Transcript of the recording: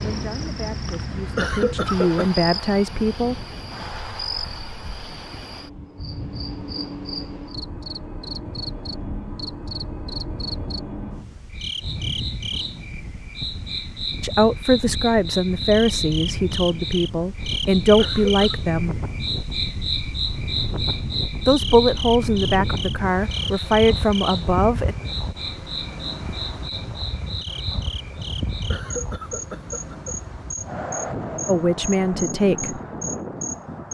When John the Baptist used to preach to you and baptize people, watch out for the scribes and the Pharisees, he told the people, and don't be like them. Those bullet holes in the back of the car were fired from above. Which man to take.